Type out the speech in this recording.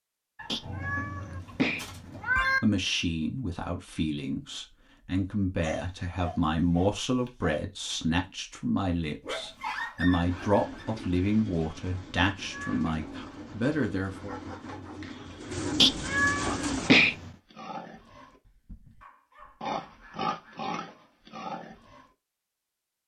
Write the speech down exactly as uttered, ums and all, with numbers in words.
A machine without feelings, and can bear to have my morsel of bread snatched from my lips, and my drop of living water dashed from my cup. Better, therefore,